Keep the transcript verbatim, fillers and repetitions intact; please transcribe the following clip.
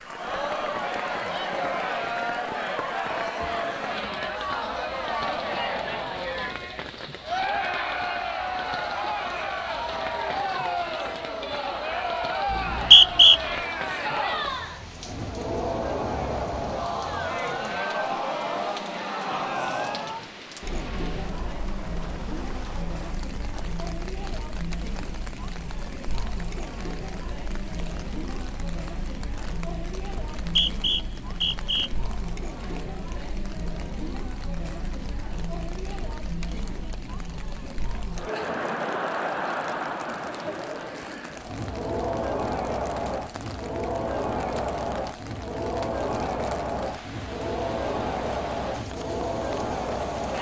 (no speech)